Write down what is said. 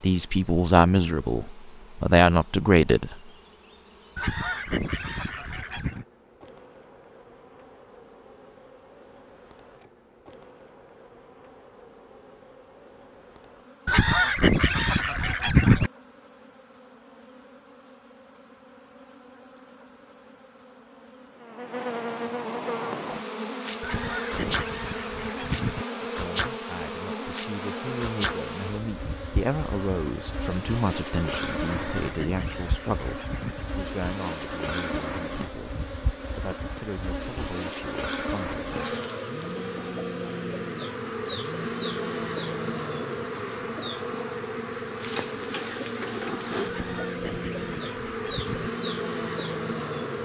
These peoples are miserable, but they are not degraded. The error arose from too much attention being paid to the actual struggle that was going on between England and people, without considering the probable issue of conflict.